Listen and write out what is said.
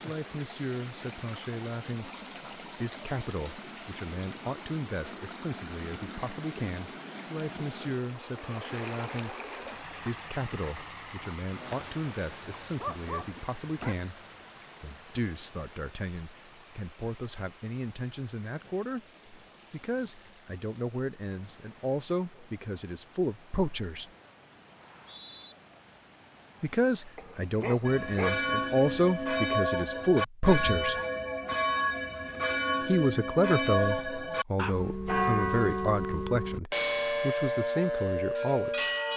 Life, monsieur, said Planchet, laughing, is capital, which a man ought to invest as sensibly as he possibly can. Life, monsieur, said Planchet, laughing, is capital, which a man ought to invest as sensibly as he possibly can. The deuce, thought D'Artagnan. Can Porthos have any intentions in that quarter? Because I don't know where it ends, and also because it is full of poachers. Because I don't know where it ends, and also because it is full of poachers. He was a clever fellow, although of a very odd complexion, which was the same color as your olive.